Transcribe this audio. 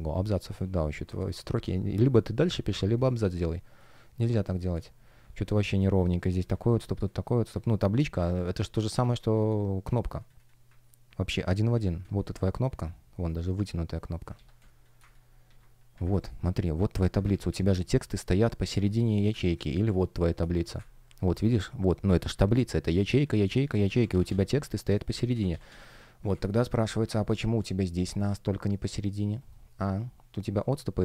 абзацев, да, вообще строки. Либо ты дальше пишешь, либо абзац делай. Нельзя так делать. Что-то вообще неровненько. Здесь такой вот стоп, тут такой вот стоп. Ну, табличка, это же то же самое, что кнопка. Вообще один в один. Вот и твоя кнопка. Вон, даже вытянутая кнопка. Вот, смотри, вот твоя таблица. У тебя же тексты стоят посередине ячейки. Или вот твоя таблица. Вот, видишь? Вот, ну это же таблица. Это ячейка, ячейка, ячейка. У тебя тексты стоят посередине. Вот, тогда спрашивается, а почему у тебя здесь настолько не посередине? А, у тебя отступы.